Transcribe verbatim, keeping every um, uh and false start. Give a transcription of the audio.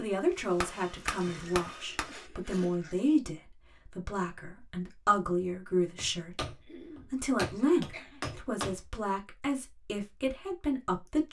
The other trolls had to come and wash, but the more they did, the blacker and uglier grew the shirt, until at length it was as black as if it had been up the